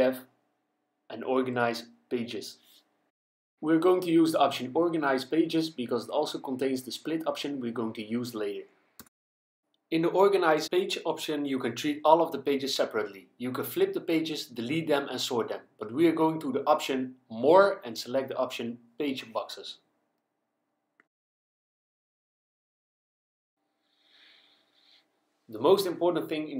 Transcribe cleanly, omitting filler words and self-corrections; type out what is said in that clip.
and organize pages. We're going to use the option organize pages because it also contains the split option we're going to use later. In the organize page option, you can treat all of the pages separately. You can flip the pages, delete them and sort them. But we are going to the option more and select the option page boxes. The most important thing in